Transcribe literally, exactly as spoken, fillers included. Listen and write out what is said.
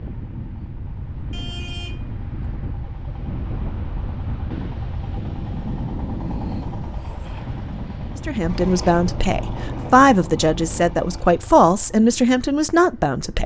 Mister Hampton was bound to pay. Five of the judges said that was quite false, and Mister Hampton was not bound to pay.